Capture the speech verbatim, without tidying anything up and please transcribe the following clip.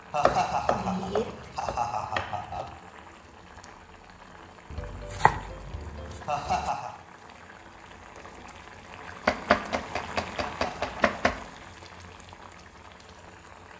(no speech)